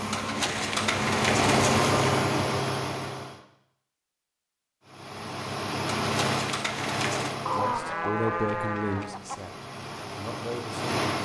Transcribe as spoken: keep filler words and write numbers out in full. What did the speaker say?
Next, all their broken limbs set. Not noticing.